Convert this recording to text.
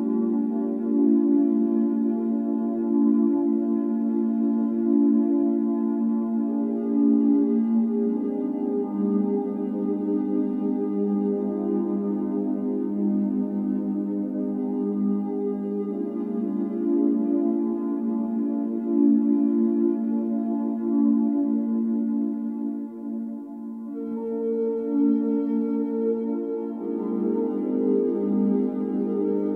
(no speech)